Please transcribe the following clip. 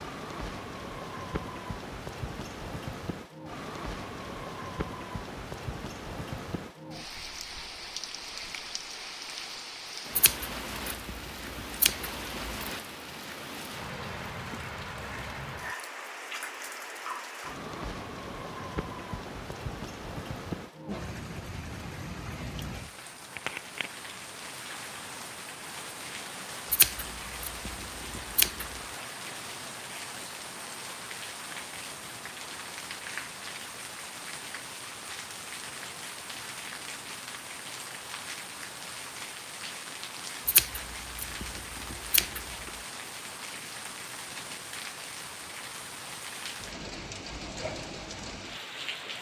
(no speech)